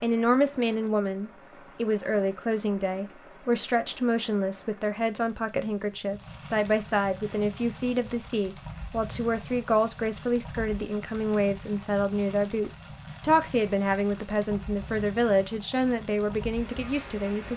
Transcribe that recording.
An enormous man and woman, it was early closing day, were stretched motionless with their heads on pocket handkerchiefs, side by side within a few feet of the sea, while 2 or 3 gulls gracefully skirted the incoming waves and settled near their boots. Talks he had been having with the peasants in the further village had shown that they were beginning to get used to their new position.